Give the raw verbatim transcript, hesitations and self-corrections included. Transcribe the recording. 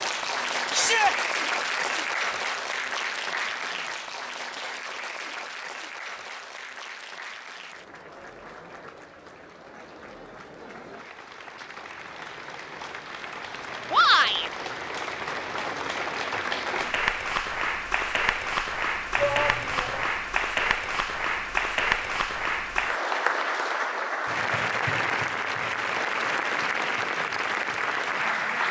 Shit! Why?